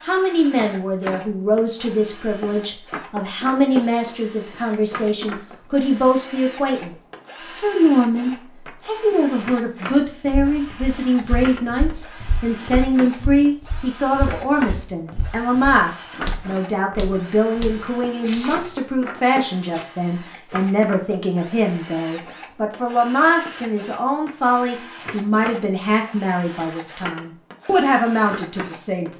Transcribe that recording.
How many men were there who rose to this privilege? Of how many masters of conversation could he boast the acquaintance? Sir Norman, have you ever heard of good fairies visiting brave knights and setting them free? He thought of Ormiston and La Masque. No doubt they were billing and cooing in most approved fashion just then, and never thinking of him, though. But for La Masque and his own folly, he might have been half married by this time. Would have amounted to the same